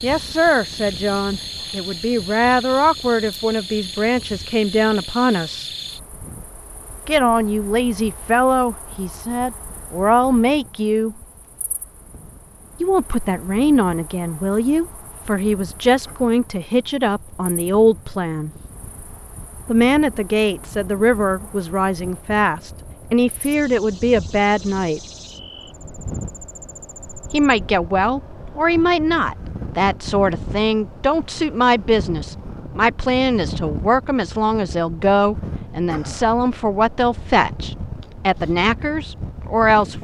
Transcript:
"Yes, sir," said John. "It would be rather awkward if one of these branches came down upon us." "Get on, you lazy fellow," he said, "or I'll make you." "You won't put that rein on again, will you?" For he was just going to hitch it up on the old plan. The man at the gate said the river was rising fast, and he feared it would be a bad night. "He might get well, or he might not. That sort of thing don't suit my business. My plan is to work 'em as long as they'll go, and then sell 'em for what they'll fetch, at the knacker's or elsewhere."